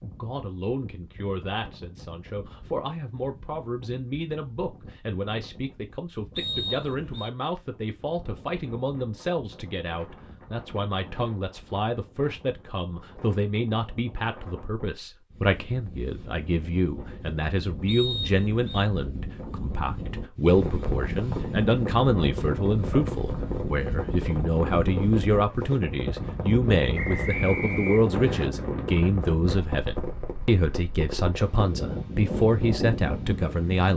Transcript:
"God alone can cure that," said Sancho, "for I have more proverbs in me than a book, and when I speak they come so thick together into my mouth that they fall to fighting among themselves to get out. That's why my tongue lets fly the first that come, though they may not be pat to the purpose. What I can give, I give you, and that is a real genuine island, compact, well proportioned, and uncommonly fertile and fruitful, where, if you know how to use your opportunities, you may, with the help of the world's riches, gain those of heaven." Quixote gave Sancho Panza before he set out to govern the island.